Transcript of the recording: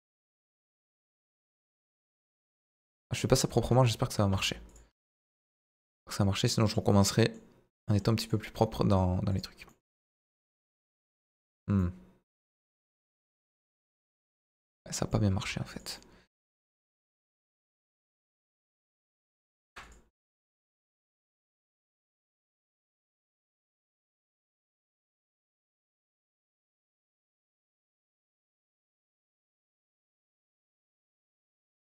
Je fais pas ça proprement, j'espère que ça va marcher. Que ça va marcher, sinon je recommencerai en étant un petit peu plus propre dans les trucs. Ça n'a pas bien marché en fait.